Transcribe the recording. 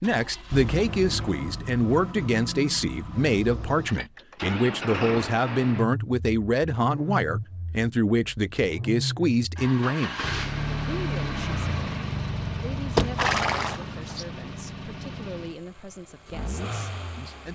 Next, the cake is squeezed and worked against a sieve made of parchment, in which the holes have been burnt with a red-hot wire and through which the cake is squeezed in grain. William, she said, ladies never do this with their servants, particularly in the presence of guests.